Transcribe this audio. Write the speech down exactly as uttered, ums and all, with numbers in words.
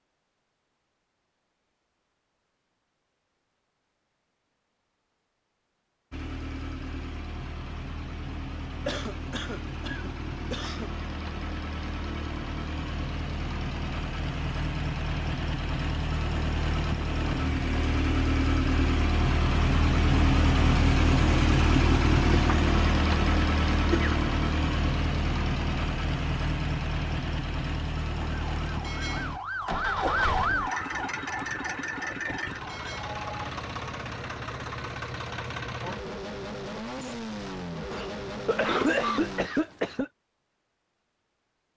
(no speech)